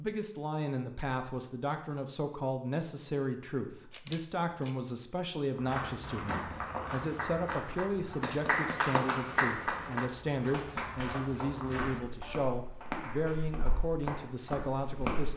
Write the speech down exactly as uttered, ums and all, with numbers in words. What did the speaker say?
The biggest lion in the path was the doctrine of so-called necessary truth. This doctrine was especially obnoxious to him, as it set up a purely subjective standard of truth, and a standard, as he was easily able to show, varying according to the psychological history